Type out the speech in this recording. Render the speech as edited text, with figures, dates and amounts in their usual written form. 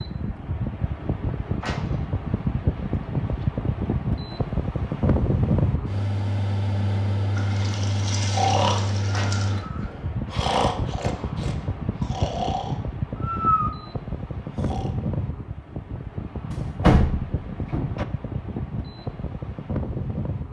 (no speech)